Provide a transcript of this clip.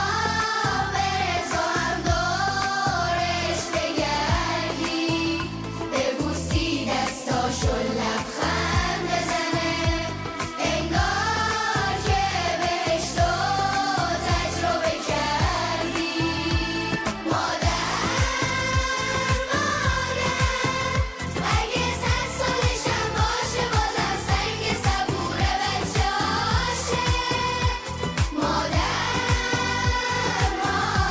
(no speech)